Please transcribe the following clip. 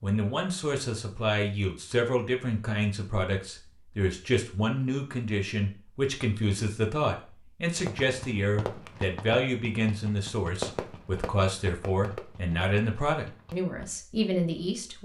When the one source of supply yields several different kinds of products, there is just one new condition which confuses the thought and suggests the error that value begins in the source, with cost therefore, and not in the product. Numerous, even in the East,